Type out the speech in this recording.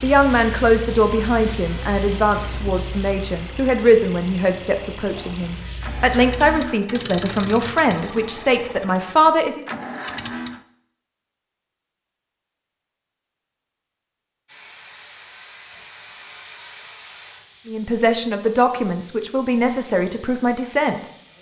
The young man closed the door behind him and advanced towards the Major, who had risen when he heard steps approaching him. "At length I received this letter from your friend, which states that my father is..." "in possession of the documents which will be necessary to prove my descent."